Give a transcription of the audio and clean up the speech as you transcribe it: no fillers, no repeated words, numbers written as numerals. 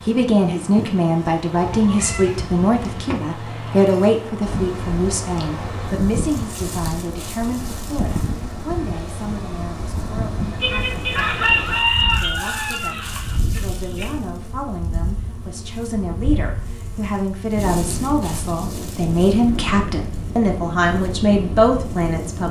He began his new command by directing his fleet to the north of Cuba, there to wait for the fleet from New Spain. But missing his design, they determined for Florida. One day, some of the mariners quarreled with the captain. They left the boat. So Villano, following them, was chosen their leader, who, having fitted out a small vessel, they made him captain. Niflheim, which made both planets public.